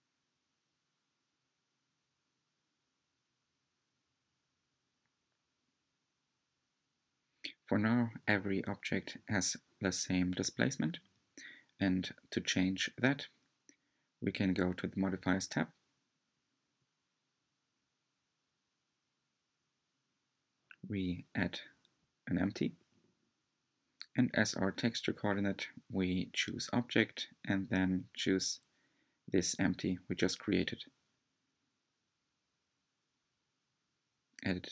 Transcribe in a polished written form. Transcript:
For now, every object has the same displacement, and to change that, we can go to the Modifiers tab, we add an empty, and as our texture coordinate, we choose Object and then choose this empty we just created. Edit